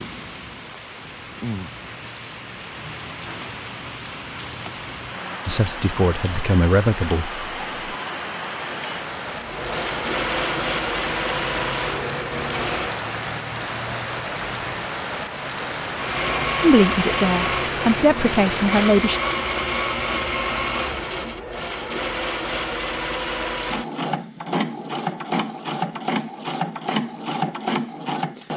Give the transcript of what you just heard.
Necessity for it had become irrevocable. Humbling as it were, and deprecating her ladyship.